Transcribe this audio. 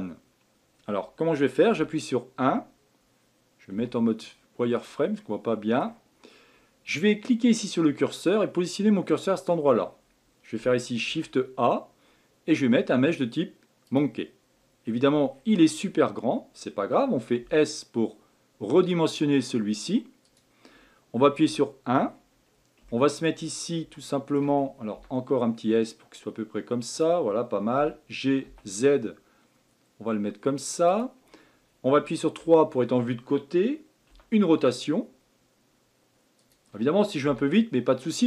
Alors, comment je vais faire? J'appuie sur 1. Je vais mettre en mode wireframe, parce qu'on ne voit pas bien. Je vais cliquer ici sur le curseur et positionner mon curseur à cet endroit-là. Je vais faire ici Shift A et je vais mettre un mesh de type Monkey. Évidemment, il est super grand, c'est pas grave. On fait S pour redimensionner celui-ci. On va appuyer sur 1. On va se mettre ici tout simplement, alors encore un petit S pour qu'il soit à peu près comme ça. Voilà, pas mal. G, Z, on va le mettre comme ça. On va appuyer sur 3 pour être en vue de côté. Une rotation. Évidemment, si je vais un peu vite, mais pas de souci.